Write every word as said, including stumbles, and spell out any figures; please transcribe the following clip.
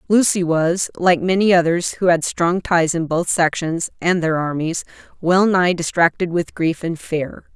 Lucy was, like many others who had strong ties in both sections and their armies, well nigh distracted with grief and fear.